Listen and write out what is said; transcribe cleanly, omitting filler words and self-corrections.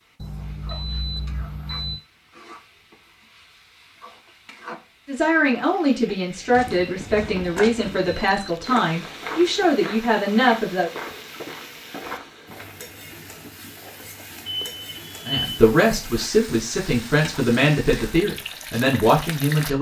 Desiring only to be instructed respecting the reason for the Paschal time, you show that you have enough of the... The rest was simply sifting French for the man to fit the theory, and then watching him until